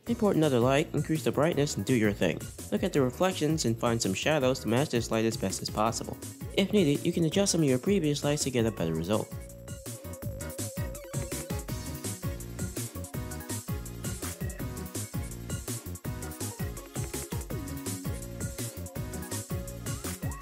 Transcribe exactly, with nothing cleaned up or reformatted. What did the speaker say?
Import another light, increase the brightness, and do your thing. Look at the reflections and find some shadows to match this light as best as possible. If needed, you can adjust some of your previous lights to get a better result.